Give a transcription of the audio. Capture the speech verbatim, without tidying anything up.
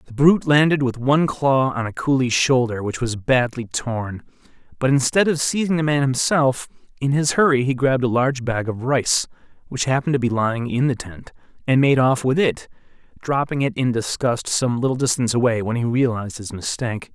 The brute landed with one claw on a coolie's shoulder, which was badly torn. But instead of seizing the man himself, in his hurry he grabbed a large bag of rice, which happened to be lying in the tent, and made off with it, dropping it in disgust some little distance away when he realized his mistake.